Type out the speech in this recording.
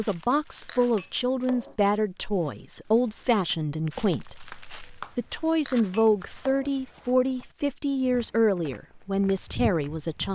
was a box full of children's battered toys, old-fashioned and quaint. The toys in vogue 30, 40, 50 years earlier, when Miss Terry was a child.